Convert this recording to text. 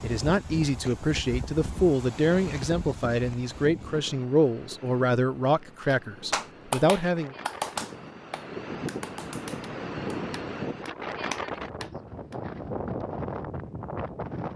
It is not easy to appreciate to the full the daring exemplified in these great crushing rolls, or rather rock crackers, without having...